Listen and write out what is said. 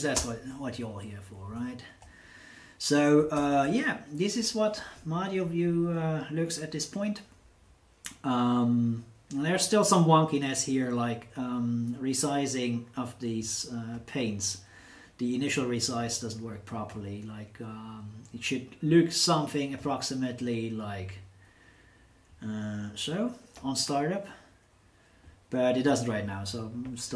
That's what you're here for, right? So yeah, this is what Mario View looks at this point. There's still some wonkiness here, like resizing of these paints. The initial resize doesn't work properly. Like it should look something approximately like so on startup, but it doesn't right now. So I'm still